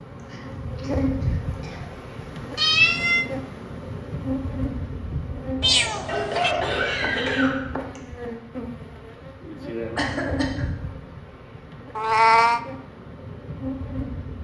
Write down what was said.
(no speech)